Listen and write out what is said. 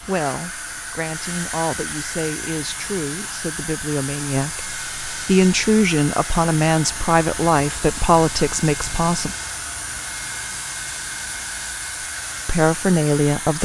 "Well, granting all that you say is true," said the bibliomaniac, "the intrusion upon a man's private life that politics makes possible, paraphernalia of